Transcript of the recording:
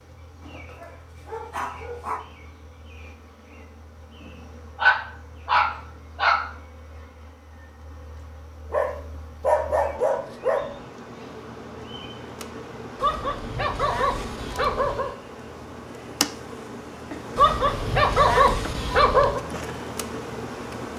(no speech)